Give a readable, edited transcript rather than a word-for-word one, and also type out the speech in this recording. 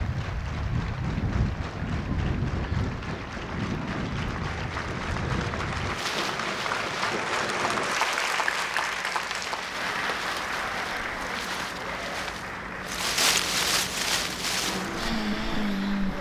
(no speech)